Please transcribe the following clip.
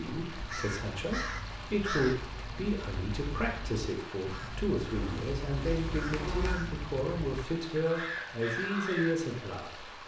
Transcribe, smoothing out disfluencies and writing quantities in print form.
etc., it will be only to practice it for 2 or 3 years, and then dignity and decorum will fit her as easily as a glove.